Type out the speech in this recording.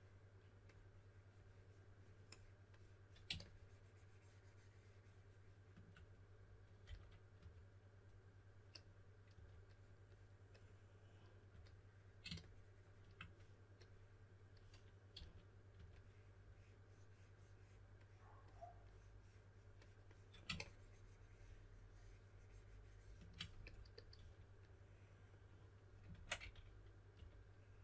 (no speech)